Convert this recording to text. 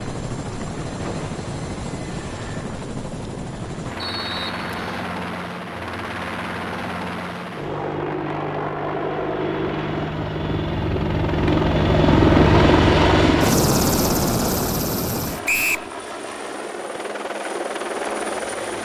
(no speech)